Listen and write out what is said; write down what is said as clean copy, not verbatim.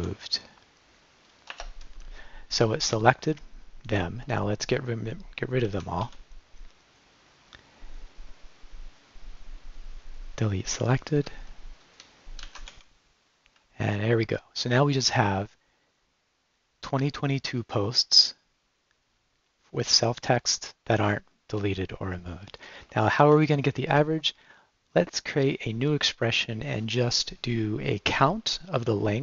removed. So it selected them. Now let's get rid of them all. Delete selected. And there we go. So now we just have 2022 posts with self-text that aren't deleted or removed. Now, how are we going to get the average? Let's create a new expression and just do a count of the length